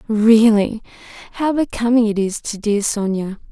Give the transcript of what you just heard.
Really? How becoming it is to dear Sonia.